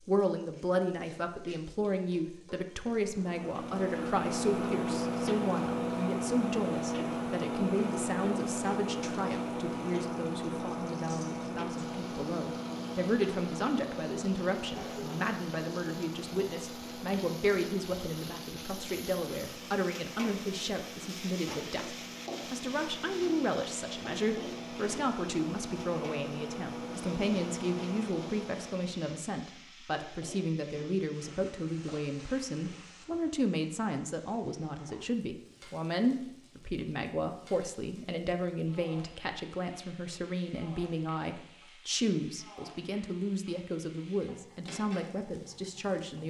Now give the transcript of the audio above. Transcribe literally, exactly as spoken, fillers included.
Whirling the bloody knife up at the imploring youth, the victorious Magua uttered a cry so fierce, so wild, and yet so joyous, that it conveyed the sounds of savage triumph to the ears of those who fought in the valley a thousand feet below. Diverted from his object by this interruption, and maddened by the murder he had just witnessed, Magua buried his weapon in the back of the prostrate Delaware, uttering an unearthly shout as he committed to death. As to Rush, I little relished such a measure, for a scalp or two must be thrown away in the attempt. His companions gave the usual brief exclamation of assent, but perceiving that their leader was about to lead the way in person, one or two made signs that all was not as it should be. "Woman," repeated Magua, hoarsely, and endeavoring in vain to catch a glance from her serene and beaming eye. "Choose." Those began to lose the echoes of the woods, and to sound like weapons discharged in the